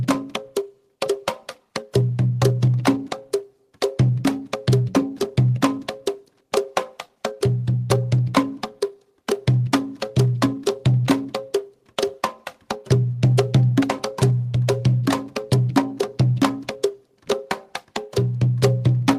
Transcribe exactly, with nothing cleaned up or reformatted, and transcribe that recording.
(no speech)